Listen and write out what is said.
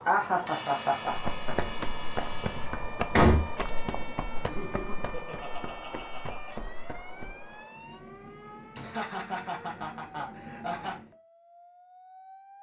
(no speech)